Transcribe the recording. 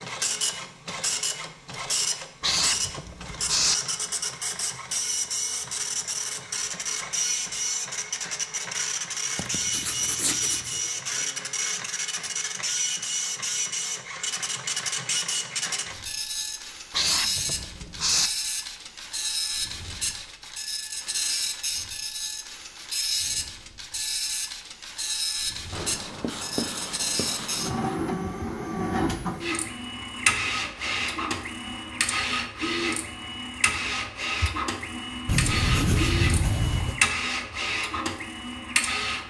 (no speech)